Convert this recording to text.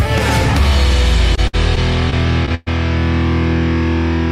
(no speech)